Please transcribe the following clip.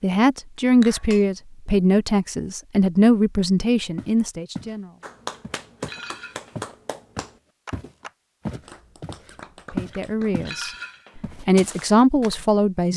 They had, during this period, paid no taxes and had no representation in the States General. Paid their arrears. And its example was followed by